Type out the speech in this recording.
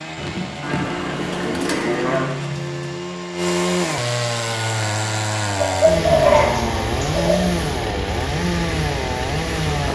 (no speech)